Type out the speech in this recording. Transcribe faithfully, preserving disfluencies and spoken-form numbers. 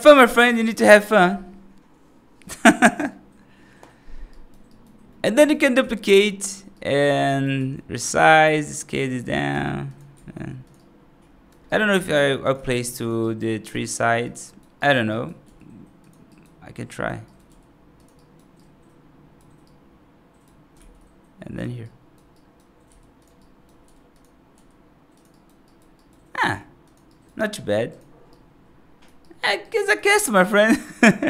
fun, my friend. You need to have fun. And then you can duplicate and resize, scale this down. And I don't know if I, I place to the three sides. I don't know. I can try. And then here. Ah, not too bad. I guess I guess, my friend.